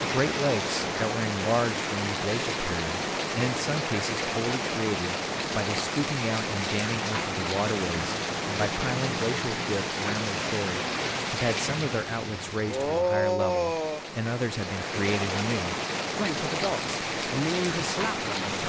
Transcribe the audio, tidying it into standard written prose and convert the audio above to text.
Great Lakes that were enlarged during the glacial period, and in some cases wholly created by the scooping out and damming up of the waterways and by piling glacial drifts around their shores, have had some of their outlets raised to a higher level, and others have been created anew. Great for the dogs, and meaning to slap them.